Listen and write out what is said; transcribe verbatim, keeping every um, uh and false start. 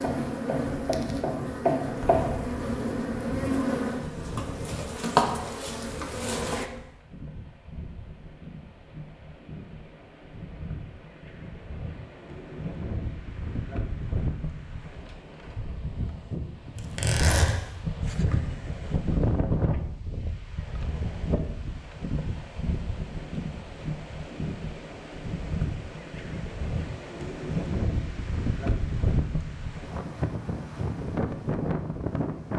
(no speech)